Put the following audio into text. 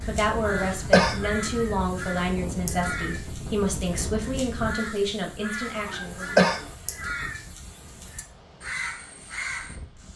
But that were a respite none too long for Lanyard's necessity. He must think swiftly in contemplation of instant action.